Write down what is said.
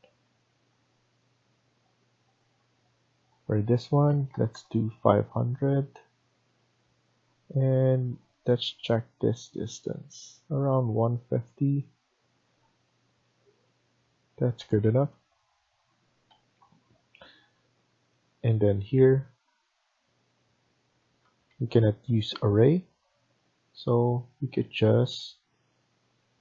For this one, let's do 500. And let's check this distance, around 150. That's good enough. And then here, we cannot use array, so we could just